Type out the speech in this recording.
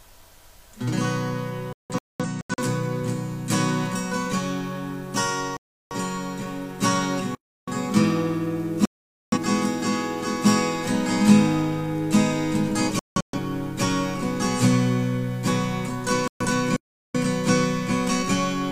(no speech)